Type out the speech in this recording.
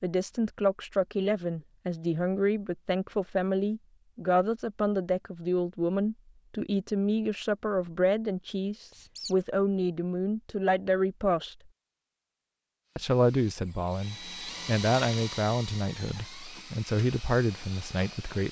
A distant clock struck 11 as the hungry but thankful family gathered upon the deck of the Old Woman to eat a meager supper of bread and cheese with only the moon to light their repast. "That shall I do," said Balin, "and that I make vow unto knighthood." And so he departed from this night with great